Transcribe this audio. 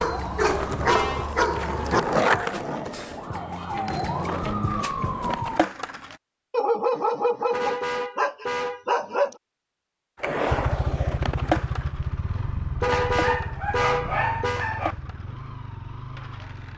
(no speech)